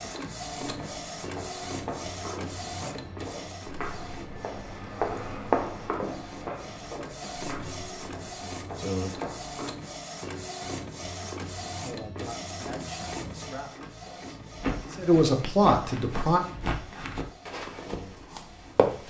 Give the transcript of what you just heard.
He said it was a plot to deprive